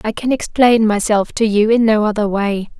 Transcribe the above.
I can explain myself to you in no other way.